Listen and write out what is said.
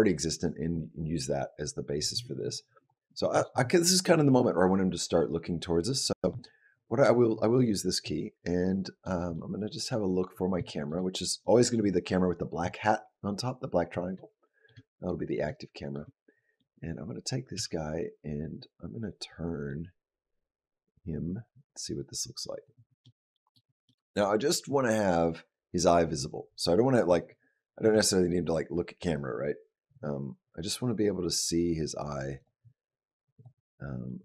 already existent and use that as the basis for this. So this is kind of the moment where I want him to start looking towards us. So what I will use this key, and I'm going to just have a look for my camera, which is always going to be the camera with the black hat on top, the black triangle. That'll be the active camera. And I'm going to take this guy and I'm going to turn him. Let's see what this looks like. Now I just want to have his eye visible. So I don't want to I don't necessarily need him to look at camera, right? I just want to be able to see his eye